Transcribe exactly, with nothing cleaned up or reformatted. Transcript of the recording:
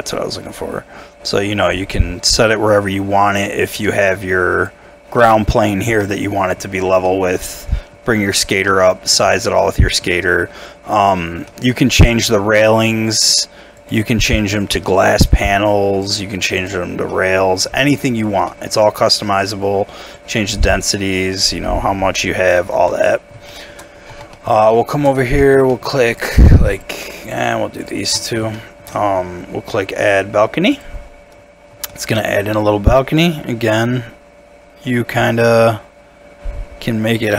That's what I was looking for. So, you know, you can set it wherever you want it. If you have your ground plane here that you want it to be level with, bring your skater up, size it all with your skater. Um, you can change the railings. You can change them to glass panels. You can change them to rails. Anything you want. It's all customizable. Change the densities, you know, how much you have, all that. Uh, we'll come over here. We'll click, like, and we'll do these two. Um, we'll click add balcony. It's going to add in a little balcony. Again, you kind of can make it